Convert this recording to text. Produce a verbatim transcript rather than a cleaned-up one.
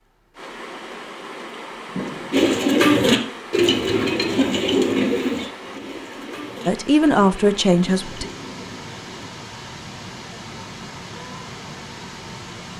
But even after a change has